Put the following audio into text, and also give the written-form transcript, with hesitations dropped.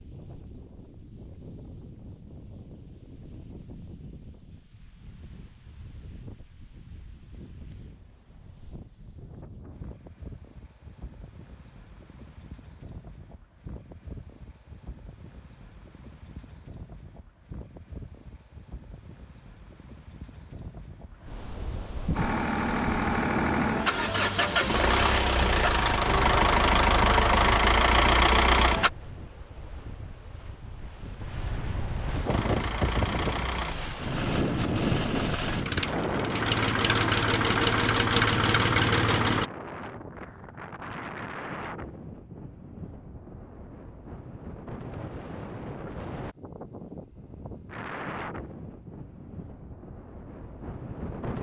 (no speech)